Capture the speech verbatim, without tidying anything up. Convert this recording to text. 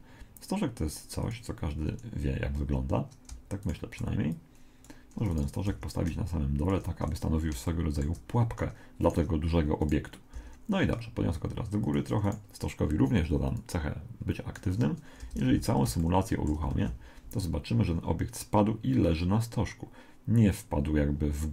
Stożek to jest coś, co każdy wie, jak wygląda. Tak myślę przynajmniej. Można ten stożek postawić na samym dole, tak aby stanowił swego rodzaju pułapkę dla tego dużego obiektu. No i dobrze, podniosę go teraz do góry trochę. Stożkowi również dodam cechę bycia aktywnym. Jeżeli całą symulację uruchomię, to zobaczymy, że ten obiekt spadł i leży na stożku. Nie wpadł jakby w